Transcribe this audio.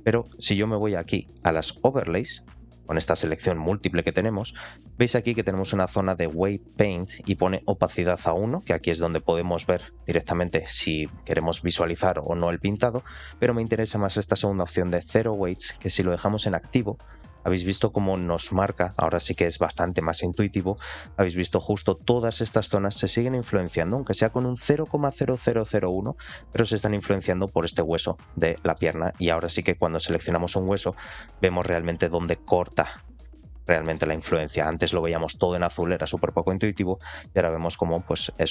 Pero si yo me voy aquí a las overlays, con esta selección múltiple que tenemos, veis aquí que tenemos una zona de Weight Paint y pone opacidad a 1, que aquí es donde podemos ver directamente si queremos visualizar o no el pintado, pero me interesa más esta segunda opción de Zero Weights, que si lo dejamos en activo, habéis visto cómo nos marca, ahora sí que es bastante más intuitivo, habéis visto justo todas estas zonas se siguen influenciando, aunque sea con un 0,0001, pero se están influenciando por este hueso de la pierna, y ahora sí que cuando seleccionamos un hueso vemos realmente dónde corta realmente la influencia. Antes lo veíamos todo en azul, era súper poco intuitivo, y ahora vemos cómo pues es